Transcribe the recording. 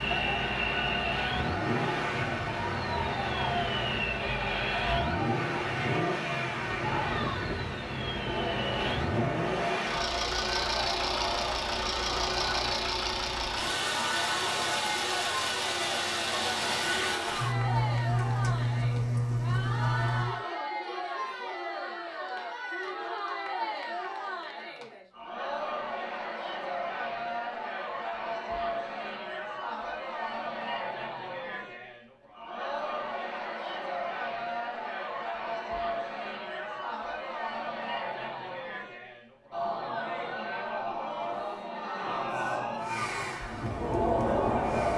(no speech)